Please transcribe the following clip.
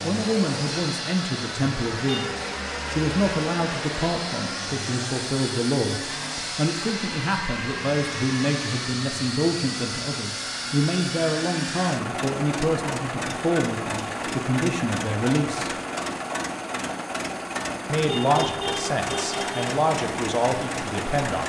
When a woman had once entered the temple of Venus, she was not allowed to depart from it till she had fulfilled the law, and it frequently happened that those to whom nature had been less indulgent than to others remained there a long time before any person had to perform with them the condition of their release. Made logical sense, and logic was all he could depend on.